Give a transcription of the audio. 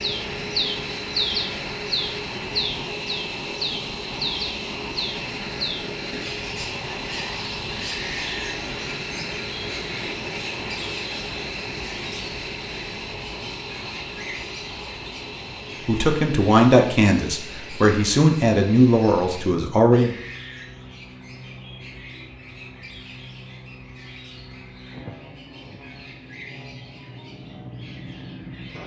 who took him to Wyandotte, Kansas, where he soon added new laurels to his already